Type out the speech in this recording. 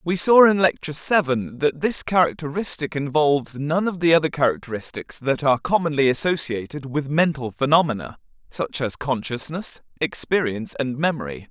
We saw in Lecture 7 that this characteristic involves none of the other characteristics that are commonly associated with mental phenomena, such as consciousness, experience, and memory.